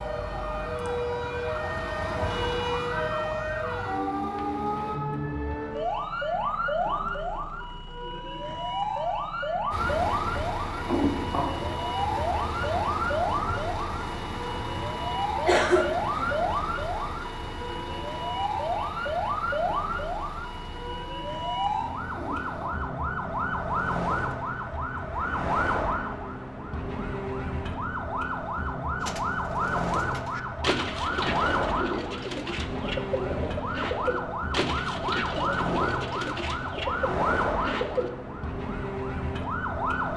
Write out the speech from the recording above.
(no speech)